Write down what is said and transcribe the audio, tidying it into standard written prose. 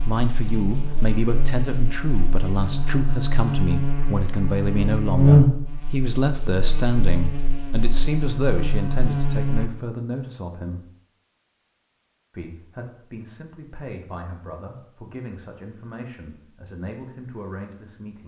Mine for you may be both tender and true, but alas, truth has come to me when it can avail me no longer." He was left there standing, and it seemed as though she intended to take no further notice of him. He had been simply paid by her brother for giving such information as enabled him to arrange this meeting.